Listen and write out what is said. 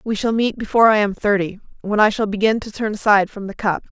We shall meet before I am 30, when I shall begin to turn aside from the cup.